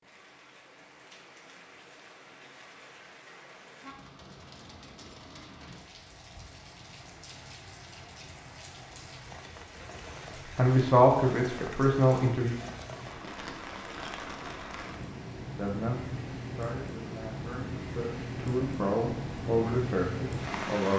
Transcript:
And resolve to risk a personal inconvenience. Sediment started as an effort to push to and fro over the surface of our